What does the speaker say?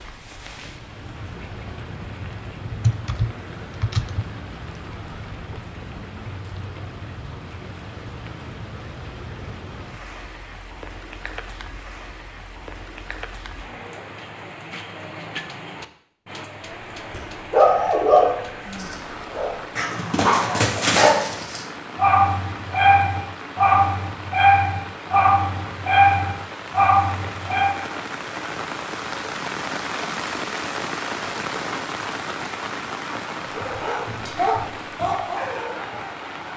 (no speech)